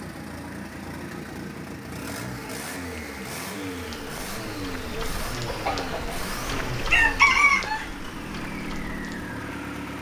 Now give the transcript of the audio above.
(no speech)